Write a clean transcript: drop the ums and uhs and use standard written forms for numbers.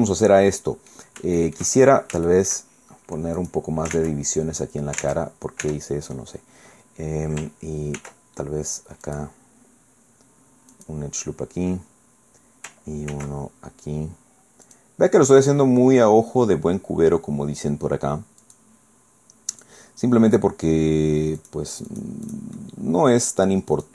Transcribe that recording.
Vamos a hacer a esto. Quisiera tal vez poner un poco más de divisiones aquí en la cara. ¿Por qué hice eso? No sé. Y tal vez acá un edge loop aquí y uno aquí. Vea que lo estoy haciendo muy a ojo de buen cubero, como dicen por acá. Simplemente porque pues no es tan importante.